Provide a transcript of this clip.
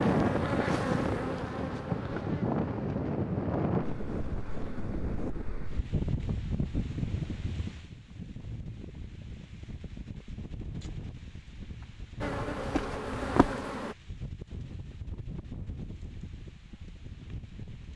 (no speech)